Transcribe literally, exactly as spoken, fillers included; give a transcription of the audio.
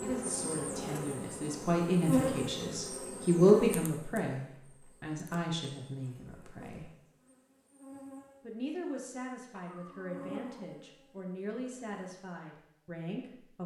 This sort of tenderness is quite inefficacious. He will become a prey, as I should have made him a prey. But neither was satisfied with her advantage, or nearly satisfied. Rank,